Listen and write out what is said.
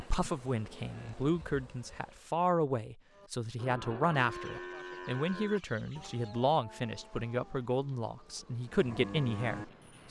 A puff of wind came and blew Curdken's hat far away, so that he had to run after it. And when he returned, she had long finished putting up her golden locks, and he couldn't get any hair.